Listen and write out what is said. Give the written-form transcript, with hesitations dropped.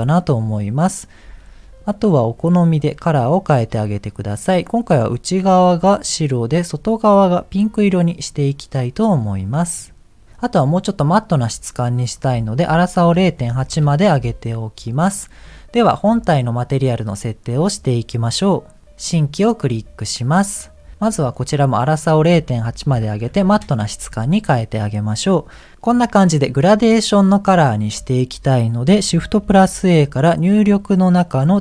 かなと思います。あとはお好みでカラーを変えてあげてください。今回は内側が白で外側がピンク色にしていきたいと思います。あとはもうちょっとマットな質感にしたいので粗さを 0.8 まで上げておきます。では本体のマテリアルの設定をしていきましょう。新規をクリックします。まずはこちらも粗さを 0.8 まで上げてマットな質感に変えてあげましょう。こんな感じでグラデーションのカラーにしていきたいので Shift+A から入力の中の